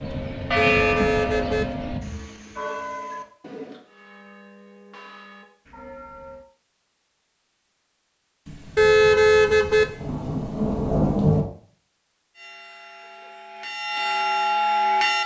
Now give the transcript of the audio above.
(no speech)